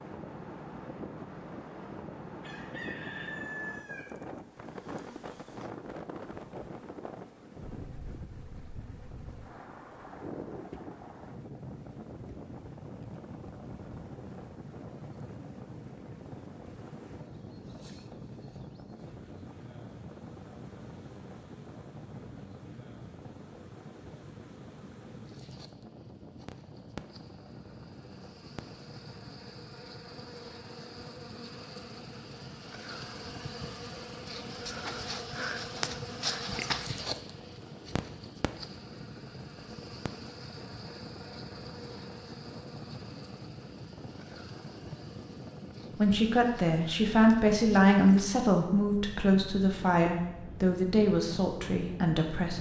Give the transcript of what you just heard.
When she got there she found Bessy lying on the settle, moved close to the fire, though the day was sultry and oppressive.